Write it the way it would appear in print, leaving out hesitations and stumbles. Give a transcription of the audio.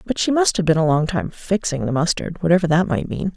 but she must have been a long time fixing the mustard, whatever that might mean.